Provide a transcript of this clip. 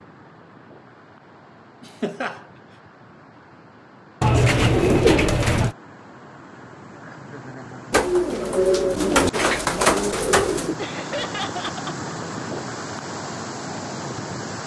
(no speech)